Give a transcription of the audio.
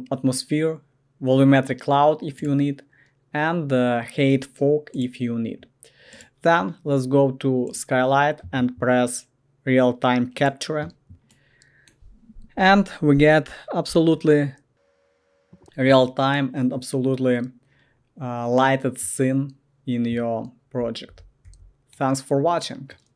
atmosphere, volumetric cloud if you need, and the height fog if you need. Then let's go to Skylight and press real-time capture. And we get absolutely real-time and absolutely lighted scene in your project. Thanks for watching.